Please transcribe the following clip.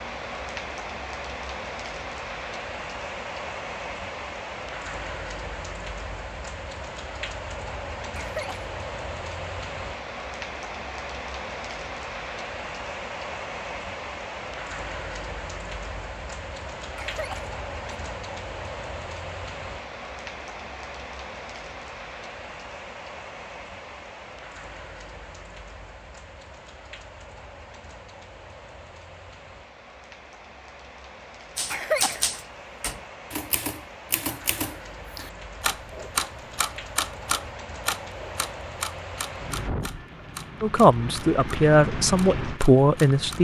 Comes to appear somewhat poor in his